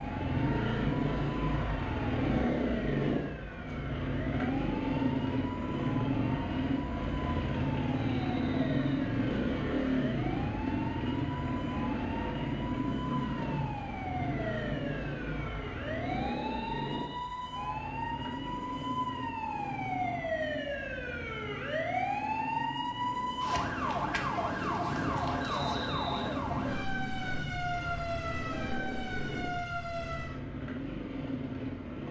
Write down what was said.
(no speech)